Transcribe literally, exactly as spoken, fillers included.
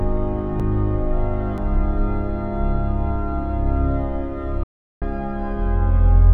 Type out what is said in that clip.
(no speech)